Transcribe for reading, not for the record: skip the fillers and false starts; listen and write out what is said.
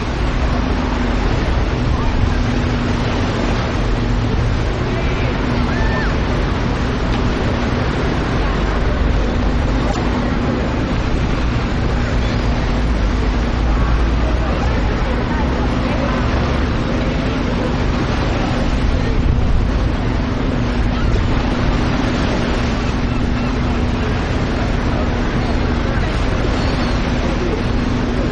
(no speech)